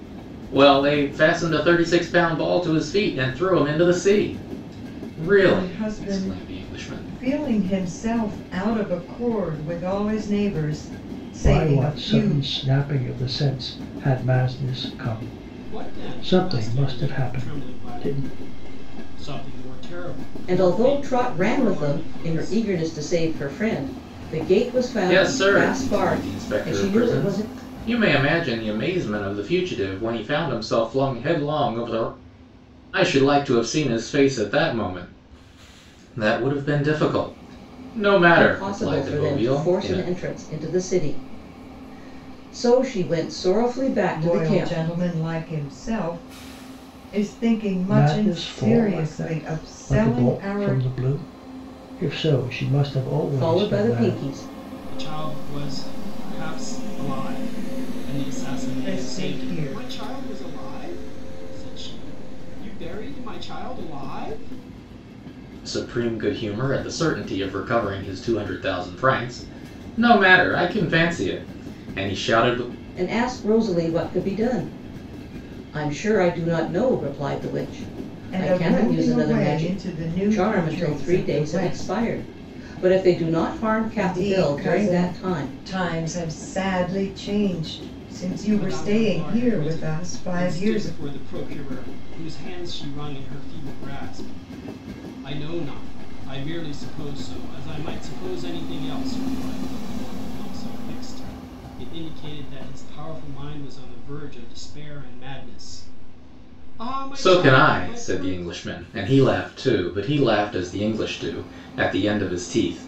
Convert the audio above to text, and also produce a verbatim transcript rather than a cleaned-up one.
Well, they fastened a thirty-six pound ball to his feet and threw him into the sea. Really? My husband, feeling himself out of accord with all his neighbors, saving By what sudden snapping of the sense had madness come? Something must have happened, didn't it? Something more terrible. And although Trot ran with them in her eagerness to save her friend, the gate was found yes, sir. fast barred, and she knew it wasn't. You may imagine the amazement of the fugitive when he found himself flung headlong over the... I should like to have seen his face at that moment. That would have been difficult. No matter, impossible for them to force an entrance into the city. So she went sorrowfully back to the camp. A gentleman like himself is thinking much and seriously of selling our... from the blue? If so, she must have always followed by the Pinkies. The child was perhaps alive, and the assassin saved him. My child was alive? Said she. You buried my child alive? Supreme good humor at the certainty of recovering his two hundred thousand francs. No matter, I can fancy it. And he shouted with... and asked Rosalie what could be done. I'm sure I do not know, replied the witch. And I cannot use another magic charm until three days have expired. But if they do not harm Captain Bill during that time... Times have sadly changed since you were staying here with us five years ago. Before the procurer, whose hands she wrung in her feeble grasp. I know not. I merely suppose so, as I might suppose anything else from life. So fixed. It indicated that his powerful mind was on the verge of despair and madness. Ah, so can I, said the Englishman, and he laughed too, but he laughed as the English do, at the end of his teeth.